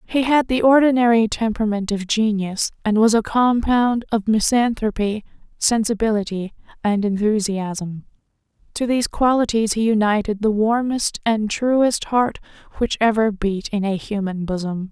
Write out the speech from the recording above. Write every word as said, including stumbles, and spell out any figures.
He had the ordinary temperament of genius, and was a compound of misanthropy, sensibility, and enthusiasm. To these qualities he united the warmest and truest heart which ever beat in a human bosom.